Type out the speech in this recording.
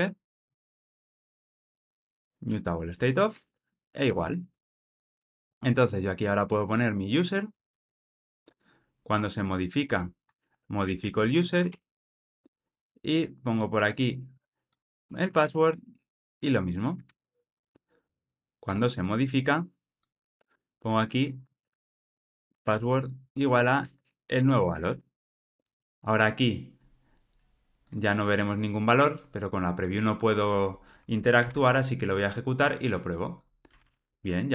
new table state of, e igual. Entonces yo aquí ahora puedo poner mi user. Cuando se modifica, modifico el user y pongo por aquí el password y lo mismo. Cuando se modifica, pongo aquí password igual a el nuevo valor. Ahora aquí ya no veremos ningún valor, pero con la preview no puedo interactuar, así que lo voy a ejecutar y lo pruebo. Bien, ya